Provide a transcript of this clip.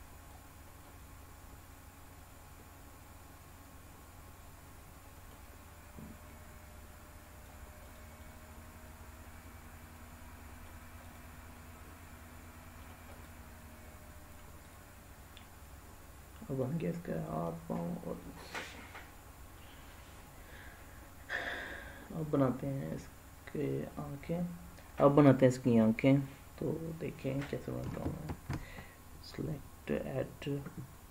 अब बन गया इसका हाथ पाँव। और अब बनाते हैं इसके आंखें। अब बनाते हैं इसकी आंखें। तो देखें कैसे बनाता हूँ मैं। Select add